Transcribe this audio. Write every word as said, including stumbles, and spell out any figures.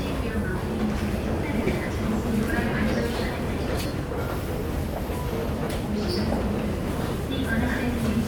(no speech)